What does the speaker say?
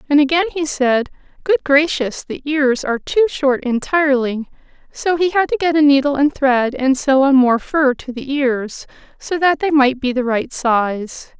And again he said, "Good gracious, the ears are too short entirely." So he had to get a needle and thread and sew on more fur to the ears, so that they might be the right size.